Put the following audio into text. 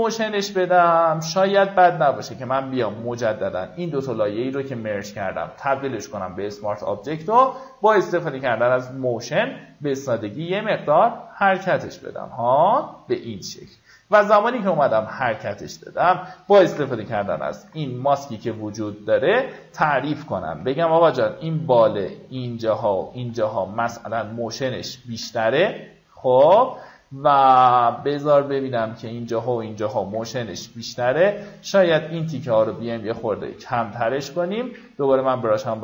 موشنش بدم شاید بد نباشه که من بیام مجددا این دو تا لایه‌ای رو که مرج کردم تبدیلش کنم به اسمارت آبجکت و با استفاده کردن از موشن به سادگی یه مقدار حرکتش بدم ها به این شکل. و زمانی که اومدم حرکتش دادم با استفاده کردن از این ماسکی که وجود داره تعریف کنم، بگم آقا جان این باله اینجاها و اینجاها مثلا موشنش بیشتره، خب و بذار ببینم که اینجاها و اینجاها موشنش بیشتره، شاید این تیکه ها رو بیایم یه خورده کمترش کنیم. دوباره من براش هم